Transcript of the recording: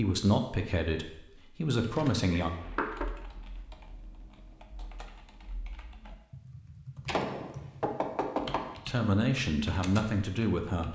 He was not pig-headed. He was a promising young... determination to have nothing to do with her.